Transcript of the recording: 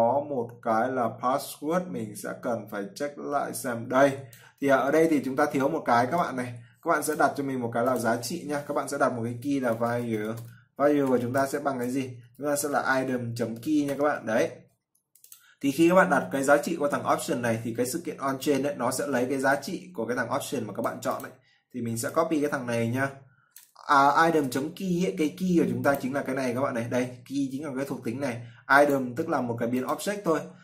có một cái là password, mình sẽ cần phải check lại xem đây. Thì ở đây thì chúng ta thiếu một cái các bạn này. Các bạn sẽ đặt cho mình một cái là giá trị nha. Các bạn sẽ đặt một cái key là value. Value của chúng ta sẽ bằng cái gì? Chúng ta sẽ là item.key nha các bạn. Đấy. Thì khi các bạn đặt cái giá trị của thằng option này thì cái sự kiện on chain ấy, nó sẽ lấy cái giá trị của cái thằng option mà các bạn chọn ấy. Thì mình sẽ copy cái thằng này nha. Item.key ấy, cái key của chúng ta chính là cái này các bạn này. Đây, key chính là cái thuộc tính này. Item tức là một cái biến object thôi.